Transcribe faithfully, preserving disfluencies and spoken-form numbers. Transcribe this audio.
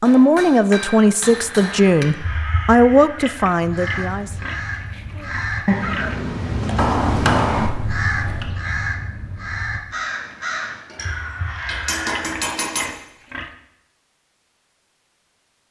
On the morning of the twenty-sixth of June, I awoke to find that the ice...